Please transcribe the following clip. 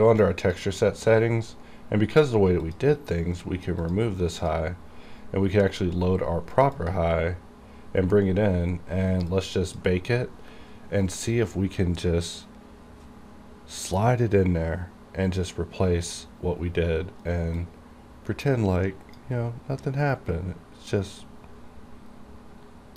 Go under our texture set settings, and because of the way that we did things, we can remove this high, and we can actually load our proper high and bring it in, and let's just bake it and see if we can just slide it in there and just replace what we did and pretend like, you know, nothing happened. It's just